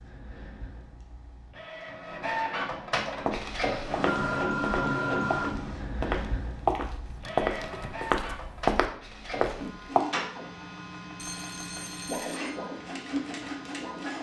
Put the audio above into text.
(no speech)